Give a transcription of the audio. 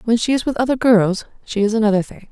When she is with other girls, she is another thing.